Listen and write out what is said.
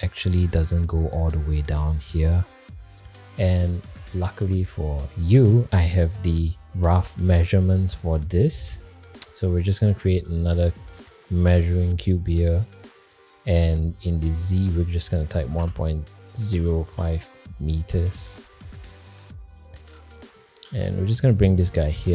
actually doesn't go all the way down here. And luckily for you, I have the rough measurements for this. So we're just going to create another measuring cube here, and in the Z we're just going to type 1.05 meters, and we're just going to bring this guy here.